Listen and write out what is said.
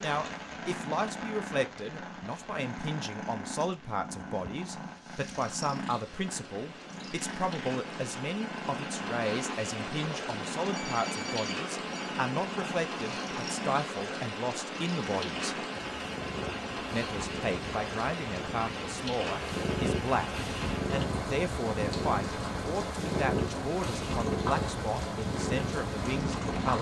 Now, if light be reflected, not by impinging on the solid parts of bodies, but by some other principle, it's probable that as many of its rays as impinge on the solid parts of bodies are not reflected, but stifled and lost in the bodies. Metal's cake, by grinding their particles smaller, is black, and therefore their white ought to be that which borders upon the black spot in the centre of the rings of the colour.